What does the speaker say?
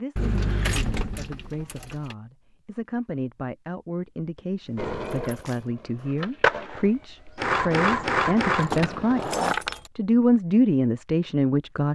This indication of the grace of God is accompanied by outward indications, such as gladly to hear, preach, praise, and to confess Christ, to do one's duty in the station in which God